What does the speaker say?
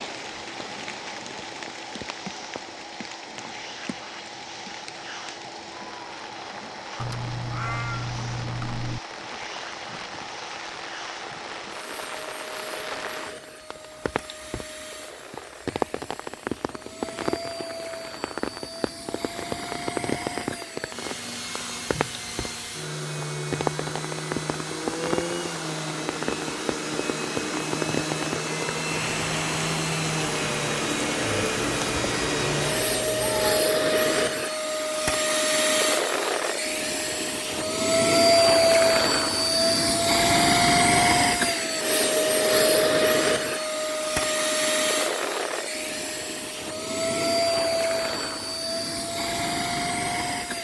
(no speech)